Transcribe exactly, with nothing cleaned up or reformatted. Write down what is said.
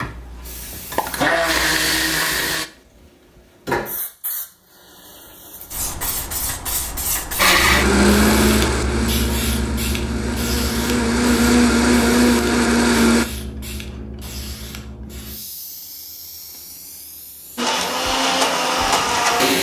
(no speech)